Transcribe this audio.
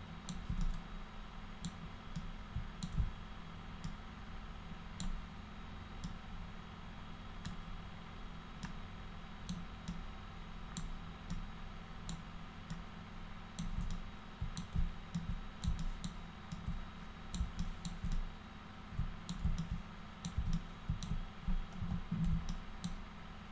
(no speech)